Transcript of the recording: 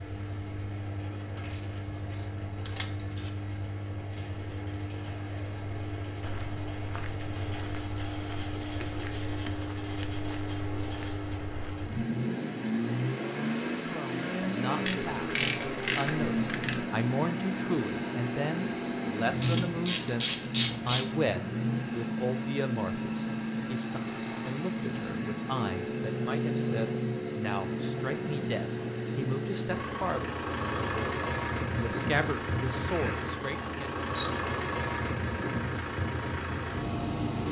Not fast, unnoticed, I mourned you truly, and then, less than a moon since, I wed with Olvia Marthis." He stopped, and looked at her with eyes that might have said, "Now strike me dead." He moved a step farther from the door, the scabbard of his sword scraped against the stone.